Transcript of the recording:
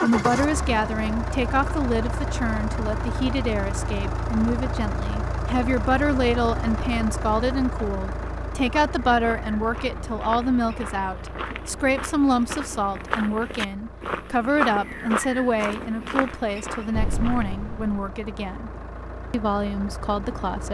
When the butter is gathering, take off the lid of the churn to let the heated air escape and move it gently. Have your butter ladle and pan scalded and cooled. Take out the butter and work it till all the milk is out. Scrape some lumps of salt and work in. Cover it up and set away in a cool place till the next morning when work it again. Volumes called The Classic.